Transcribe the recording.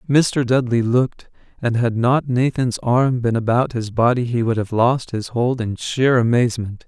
Mr. Dudley looked, and had not Nathan's arm been about his body he would have lost his hold in sheer amazement.